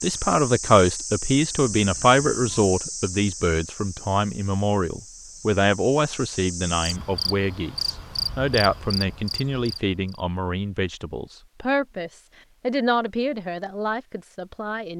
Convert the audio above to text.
This part of the coast appears to have been a favourite resort of these birds from time immemorial, where they have always received the name of weregeese, no doubt from their continually feeding on marine vegetables. Purpose. It did not appear to her that life could supply in